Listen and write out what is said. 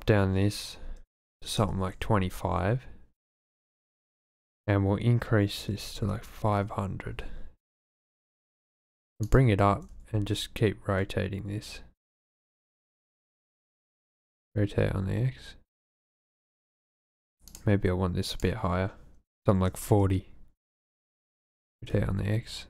down this to something like 25. And we'll increase this to like 500. Bring it up and just keep rotating this. Rotate on the X. Maybe I want this a bit higher. Something like 40. Rotate on the X.